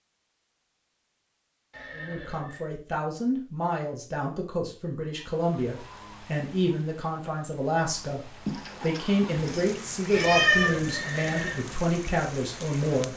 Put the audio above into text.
They would come for 1,000 miles down the coast from British Columbia and even the confines of Alaska. They came in the great cedar log canoes manned with 20 paddlers or more.